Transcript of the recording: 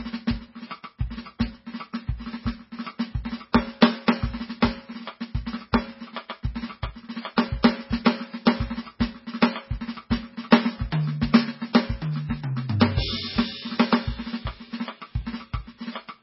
(no speech)